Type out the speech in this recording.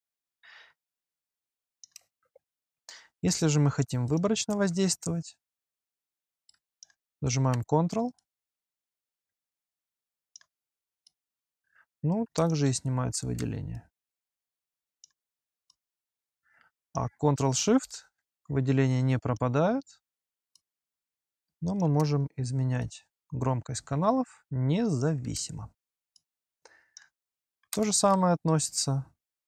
Если же мы хотим выборочно воздействовать, нажимаем Ctrl. Ну, также и снимается выделение. А Ctrl-Shift выделение не пропадает, но мы можем изменять громкость каналов независимо. То же самое относится